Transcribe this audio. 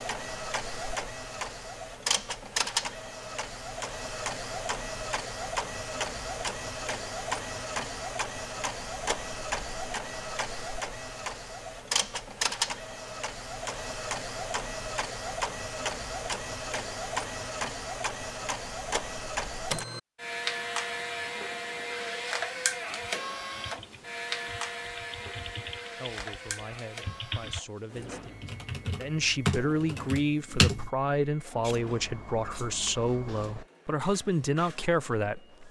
Over my head, my sort of instinct. Then she bitterly grieved for the pride and folly which had brought her so low. But her husband did not care for that.